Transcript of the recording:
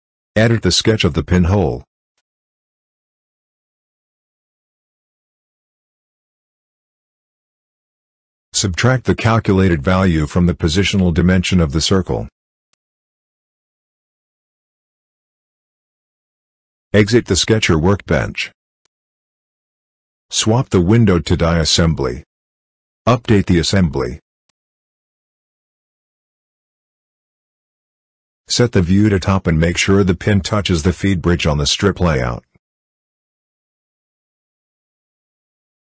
Edit the sketch of the pinhole. Subtract the calculated value from the positional dimension of the circle. Exit the Sketcher workbench. Swap the window to Die Assembly. Update the assembly. Set the view to top and make sure the pin touches the feed bridge on the strip layout.